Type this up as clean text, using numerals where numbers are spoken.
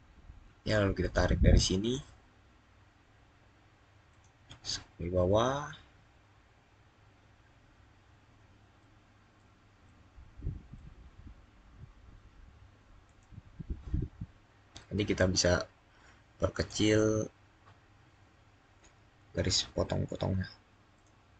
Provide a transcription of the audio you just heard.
Ya, lalu kita tarik dari sini sampai bawah. Nanti kita bisa perkecil garis potong-potongnya.